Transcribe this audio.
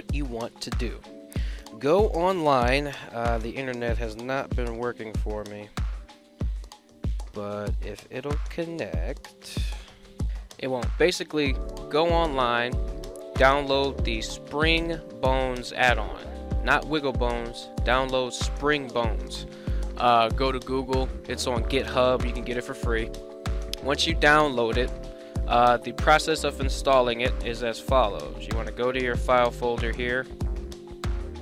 you want to do. Go online. The internet has not been working for me, but if it'll connect, it won't. Basically, go online, download the Spring Bones add-on, not Wiggle Bones. Download Spring Bones. Go to Google. It's on GitHub. You can get it for free. Once you download it, the process of installing it is as follows. You want to go to your file folder here,